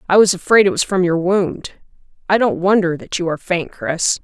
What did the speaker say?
I was afraid it was from your wound. I don't wonder that you are faint, Chris.